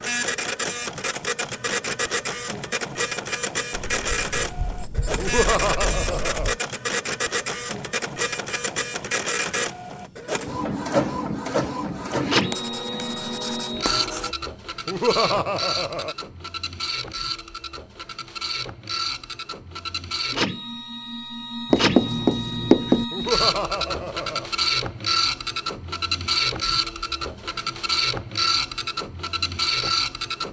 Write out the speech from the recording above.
(no speech)